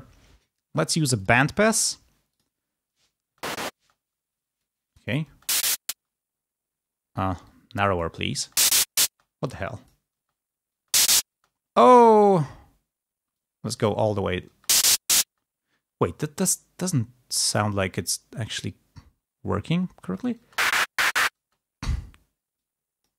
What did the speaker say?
Let's use a band pass. Okay. Narrower, please. What the hell? Oh! Let's go all the way. Wait, that doesn't sound like it's actually working correctly.